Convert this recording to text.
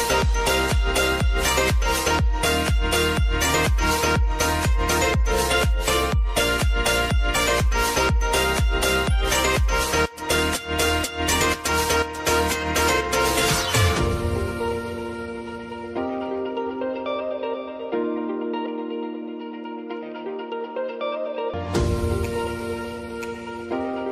(no speech)